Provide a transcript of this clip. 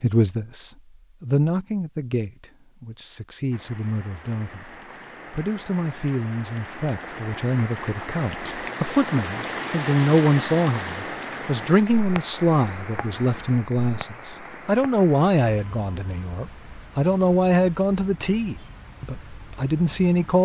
It was this. The knocking at the gate, which succeeds to the murder of Duncan, produced to my feelings an effect for which I never could account. A footman, thinking no one saw him, was drinking on the sly what was left in the glasses. I don't know why I had gone to New York. I don't know why I had gone to the tea. But I didn't see any call